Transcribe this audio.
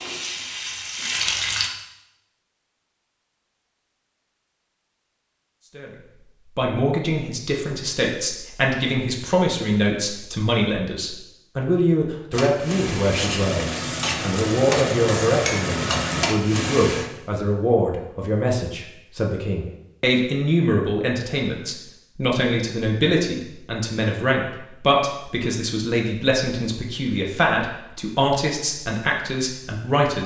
Sterling by mortgaging his different estates and giving his promissory notes to moneylenders. And will you direct me to where she dwells? And the reward of your directing me will be good as the reward of your message, said the king. Gave innumerable entertainments, not only to the nobility and to men of rank, but, because this was Lady Blessington's peculiar fad, to artists and actors and writers